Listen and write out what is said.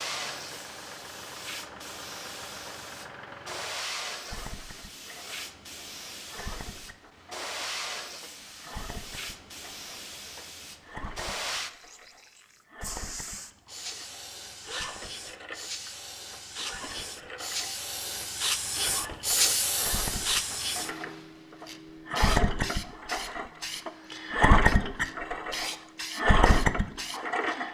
(no speech)